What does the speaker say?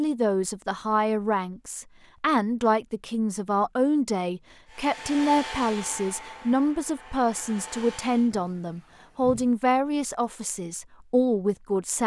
only those of the higher ranks, and, like the kings of our own day, kept in their palaces numbers of persons to attend on them, holding various offices, all with good salaries.